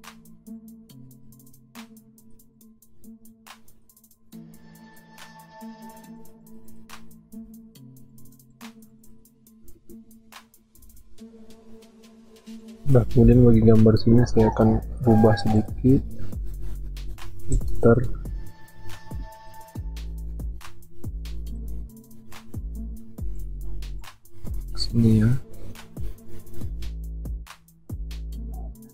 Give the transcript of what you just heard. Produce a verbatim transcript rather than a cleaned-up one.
Nah, kemudian bagi gambar sini saya akan rubah sedikit, putar. Sini ya.